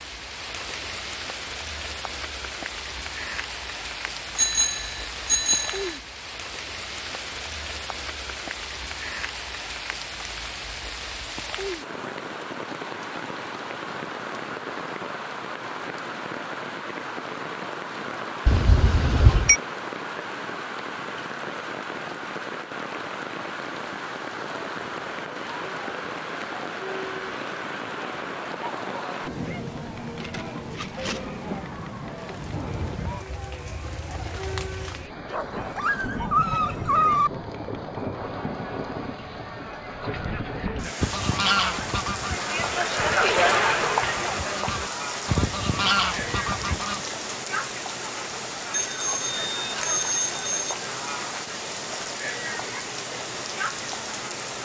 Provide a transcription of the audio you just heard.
(no speech)